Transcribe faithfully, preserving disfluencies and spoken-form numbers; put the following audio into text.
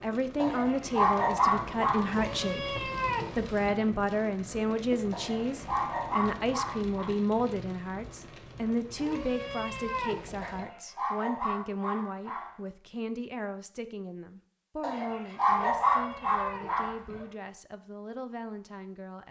Everything on the table is to be cut in heart shape. The bread and butter and sandwiches and cheese and the ice cream will be molded in hearts, and the two big frosted cakes are hearts, one pink and one white, with candy arrows sticking in them. For a moment, Miss seemed to wear the gay blue dress of the little Valentine girl